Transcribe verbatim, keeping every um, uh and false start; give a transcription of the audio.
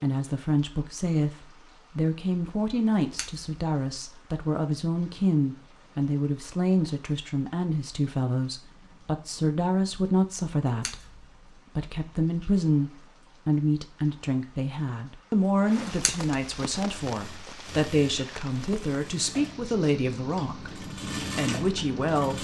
And as the French book saith, there came forty knights to Sir Darras that were of his own kin, and they would have slain Sir Tristram and his two fellows, but Sir Darras would not suffer that, but kept them in prison, and meat and drink they had. The morn the two knights were sent for, that they should come thither to speak with the Lady of the Rock, and wit ye well